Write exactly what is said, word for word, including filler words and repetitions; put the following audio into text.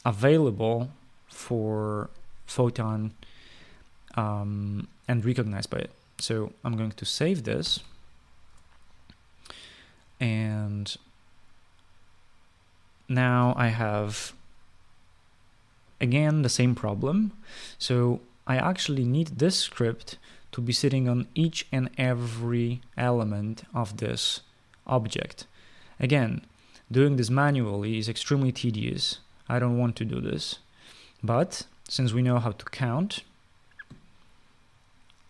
available for Photon um, and recognized by it. So I'm going to save this, and now I have again the same problem. So I actually need this script to be sitting on each and every element of this object. Again, doing this manually is extremely tedious. I don't want to do this. But since we know how to count,